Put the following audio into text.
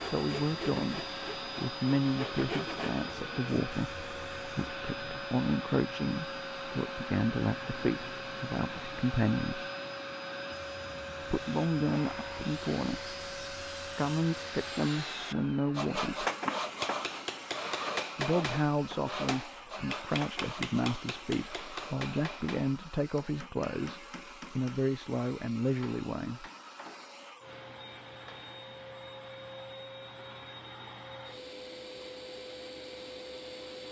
So we were joined with many appealing glance at the water, which kept on encroaching till it began to lap the feet of our companions. Put long gun up in corner. Gunners fetch them when no wobblies. The dog howled softly and crouched at his master's feet, while Jack began to take off his clothes in a very slow and leisurely way.